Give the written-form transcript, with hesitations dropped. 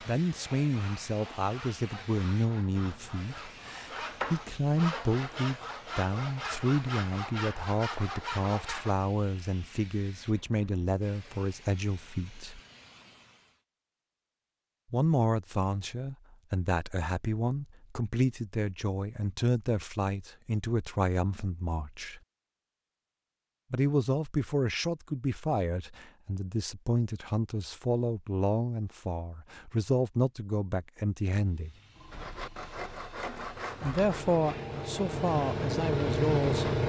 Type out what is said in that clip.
then swinging himself out as if it were no new feat, he climbed boldly down through the ivy that half hid the carved flowers and figures which made a ladder for his agile feet. One more adventure, and that a happy one, completed their joy and turned their flight into a triumphant march. But he was off before a shot could be fired, and the disappointed hunters followed long and far, resolved not to go back empty-handed. Therefore, so far as I was yours,